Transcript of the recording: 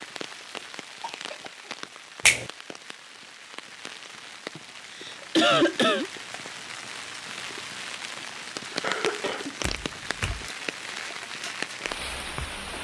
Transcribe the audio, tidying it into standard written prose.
(no speech)